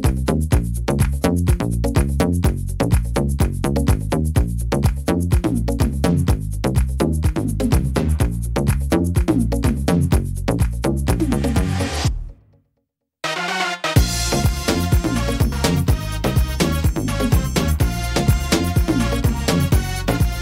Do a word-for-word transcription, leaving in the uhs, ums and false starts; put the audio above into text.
(no speech)